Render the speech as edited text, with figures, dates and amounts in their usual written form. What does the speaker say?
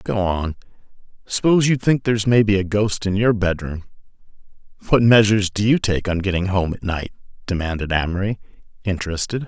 Go on. Suppose you think there's maybe a ghost in your bedroom. What measures do you take on getting home at night? Demanded Amory, interested.